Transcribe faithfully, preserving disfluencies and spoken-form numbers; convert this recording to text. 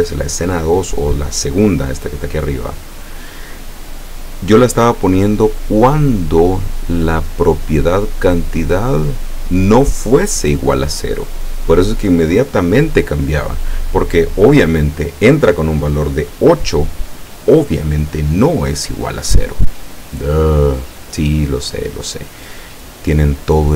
es la escena dos o la segunda, esta que está aquí arriba. Yo la estaba poniendo cuando la propiedad cantidad no fuese igual a cero. Por eso es que inmediatamente cambiaba, porque obviamente entra con un valor de ocho, obviamente no es igual a cero. Duh. Sí, lo sé, lo sé. Tienen todo